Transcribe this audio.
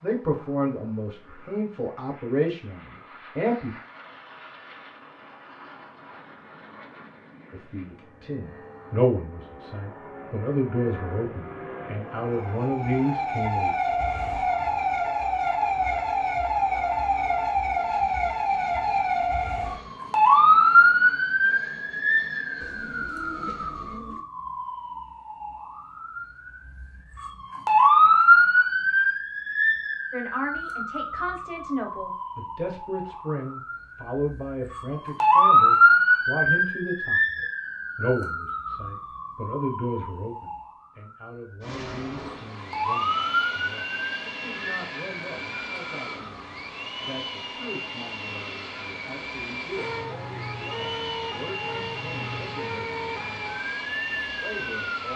They performed a most painful operation on me, amputated the feed tin. No one was in sight, but other doors were open, and out of one of these came a an army and take Constantinople. A desperate spring, followed by a frantic scramble, brought him to the top of it. No one was in sight, but other doors were open, and out of one of these came a woman. This is not one way, I thought that the truth might be actually good. The word